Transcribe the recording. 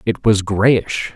It was grayish.